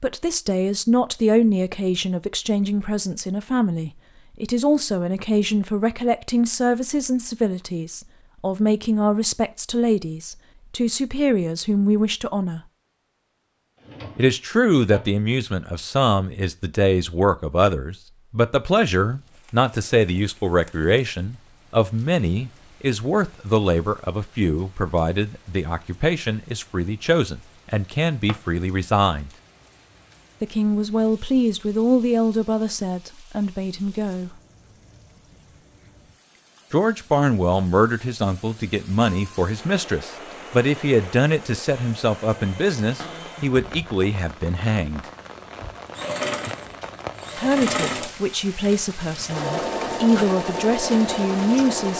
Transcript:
But this day is not the only occasion of exchanging presents in a family. It is also an occasion for recollecting services and civilities, of making our respects to ladies, to superiors whom we wish to honour. It is true that the amusement of some is the day's work of others, but the pleasure, not to say the useful recreation, of many is worth the labor of a few, provided the occupation is freely chosen, and can be freely resigned. The king was well pleased with all the elder brother said, and bade him go. George Barnwell murdered his uncle to get money for his mistress, but if he had done it to set himself up in business, he would equally have been hanged. Superlative, which you place a person on, either of addressing to you news he is